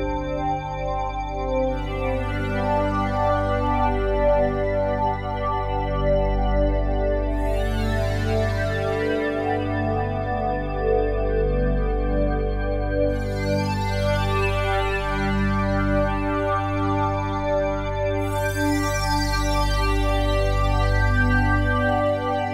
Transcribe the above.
(no speech)